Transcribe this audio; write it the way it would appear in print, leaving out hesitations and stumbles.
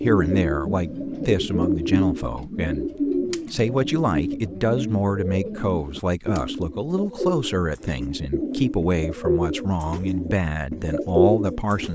here and there, like this among the gentlefolk, and say what you like, it does more to make coves like us look a little closer at things and keep away from what's wrong and bad than all the parsons